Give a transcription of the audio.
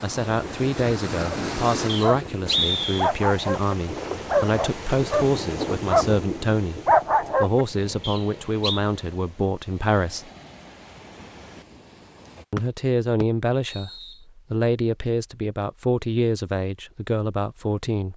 I set out 3 days ago, passing miraculously through the Puritan army, and I took post horses with my servant Tony. The horses upon which we were mounted were bought in Paris. And her tears only embellish her. The lady appears to be about 40 years of age, the girl about 14.